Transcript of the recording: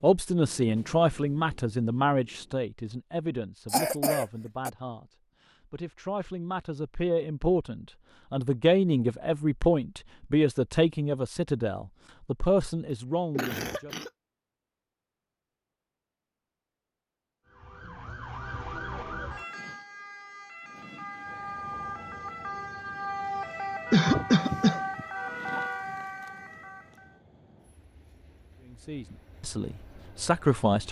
Obstinacy in trifling matters in the marriage state is an evidence of little love and a bad heart. But if trifling matters appear important, and the gaining of every point be as the taking of a citadel, the person is wrong in his judgment. Season, sacrificed